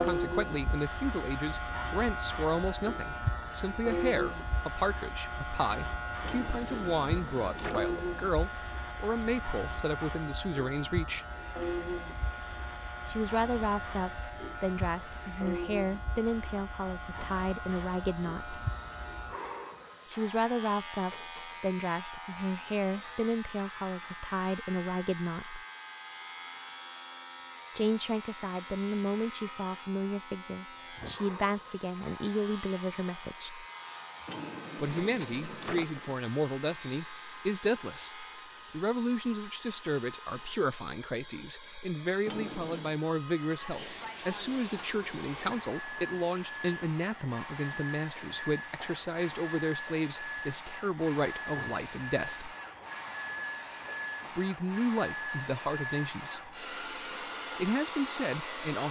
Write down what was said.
Consequently, in the feudal ages, rents were almost nothing. Simply a hare, a partridge, a pie, a few pints of wine brought by a little girl, or a maypole set up within the suzerain's reach. She was rather wrapped up than dressed, and her hair, thin and pale colored, was tied in a ragged knot. She was rather wrapped up than dressed, and her hair, thin and pale colored, was tied in a ragged knot. Jane shrank aside, but in the moment she saw a familiar figure, she advanced again and eagerly delivered her message. But humanity, created for an immortal destiny, is deathless. The revolutions which disturb it are purifying crises, invariably followed by more vigorous health. As soon as the churchmen in council, it launched an anathema against the masters who had exercised over their slaves this terrible right of life and death. Breathe new life into the heart of nations. It has been said, and